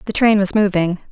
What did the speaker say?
The train was moving,